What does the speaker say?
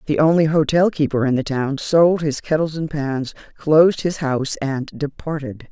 The only hotel keeper in the town sold his kettles and pans, closed his house, and departed.